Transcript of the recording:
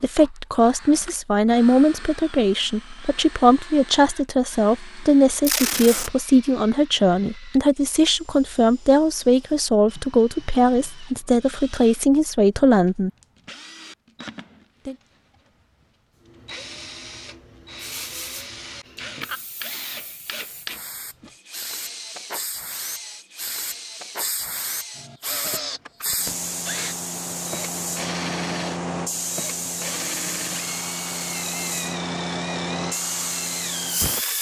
The fact caused Mrs. Viner a moment's perturbation, but she promptly adjusted herself to the necessity of proceeding on her journey, and her decision confirmed Darrow's vague resolve to go to Paris instead of retracing his way to London.